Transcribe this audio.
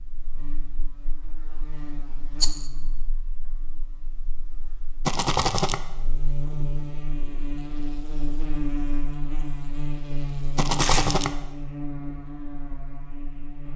(no speech)